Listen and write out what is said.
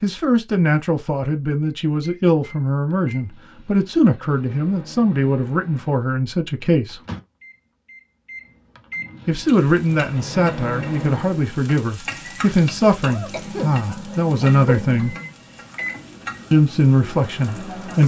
His first and natural thought had been that she was ill from her immersion, but it soon occurred to him that somebody would have written for her in such a case. If Sue had written that in satire, he could hardly forgive her. If in suffering, that was another thing. In reflection, and